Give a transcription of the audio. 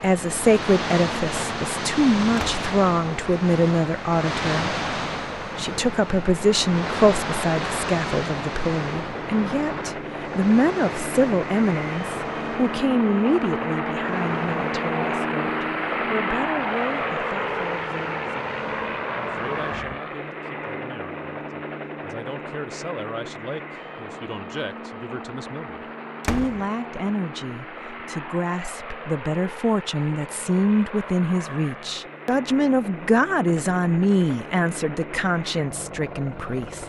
as the sacred edifice was too much thronged to admit another auditor. She took up her position close beside the scaffold of the pillory, and yet the men of civil eminence, who came immediately behind the military escort, were better worth the thoughtful observers. I'm afraid I shall not be able to keep that mare, as I don't care to sell her. I should like, if you don't object, to give her to Miss Milbury. He lacked energy to grasp the better fortune that seemed within his reach. "Judgment of God is on me," answered the conscience-stricken priest.